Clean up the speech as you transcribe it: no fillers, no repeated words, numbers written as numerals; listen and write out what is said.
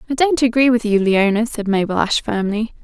"I don't agree with you, Leona," said Mabel Ashe firmly.